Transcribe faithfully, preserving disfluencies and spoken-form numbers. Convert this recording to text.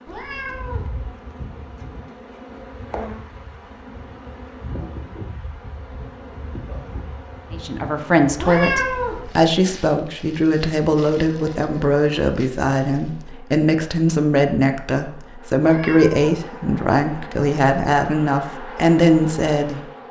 Of her friend's toilet. As she spoke, she drew a table loaded with ambrosia beside him and mixed him some red nectar. So Mercury ate and drank till he had had enough, and then said,